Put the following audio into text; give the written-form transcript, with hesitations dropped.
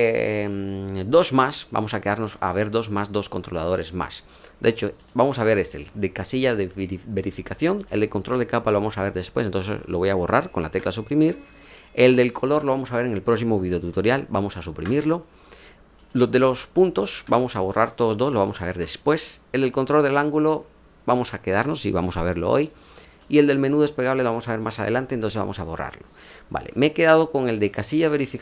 2 más, vamos a quedarnos a ver 2 más, 2 controladores más. De hecho, vamos a ver el de casilla de verificación, el de control de capa lo vamos a ver después, entonces lo voy a borrar con la tecla suprimir. El del color lo vamos a ver en el próximo video tutorial, vamos a suprimirlo. Los de los puntos vamos a borrar todos 2, lo vamos a ver después. El del control del ángulo vamos a quedarnos y vamos a verlo hoy. Y el del menú desplegable lo vamos a ver más adelante, entonces vamos a borrarlo. Vale, me he quedado con el de casilla verificación.